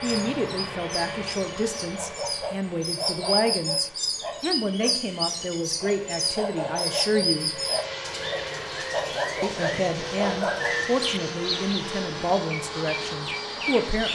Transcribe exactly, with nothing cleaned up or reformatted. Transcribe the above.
He immediately fell back a short distance and waited for the wagons. And when they came up, there was great activity, I assure you. Ahead and, fortunately, in Lieutenant Baldwin's direction, who apparently